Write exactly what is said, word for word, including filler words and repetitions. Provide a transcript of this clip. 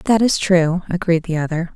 That is true, agreed the other.